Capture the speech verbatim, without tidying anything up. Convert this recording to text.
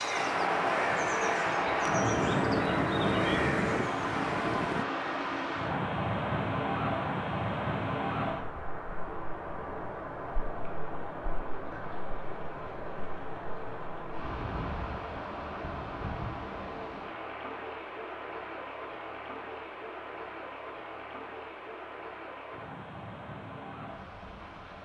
(no speech)